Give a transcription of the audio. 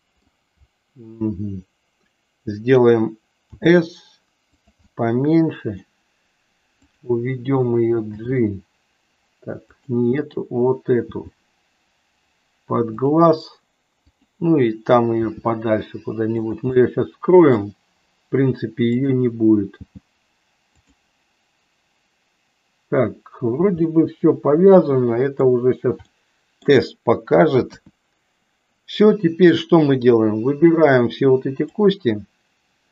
Сделаем S поменьше. Уведем ее G. Так, не эту, вот эту. Под глаз. Ну и там ее подальше куда-нибудь. Мы ее сейчас скроем. В принципе, ее не будет. Так, вроде бы все повязано. Это уже сейчас тест покажет. Все, теперь что мы делаем? Выбираем все вот эти кости.